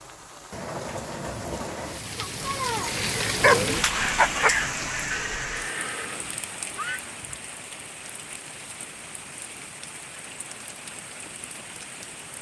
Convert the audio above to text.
(no speech)